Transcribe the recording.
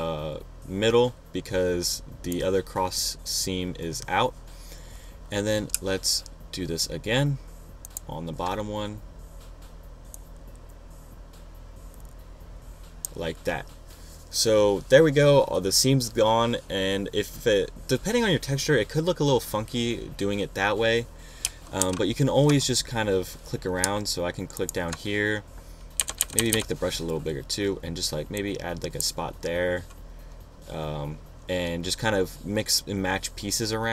middle because the other cross seam is out. And then let's do this again on the bottom one, like that. So there we go, the seam's gone, and if it, depending on your texture, it could look a little funky doing it that way, but you can always just kind of click around. So I can click down here, maybe make the brush a little bigger too, and just like maybe add like a spot there, and just kind of mix and match pieces around.